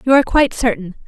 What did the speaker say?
You are quite certain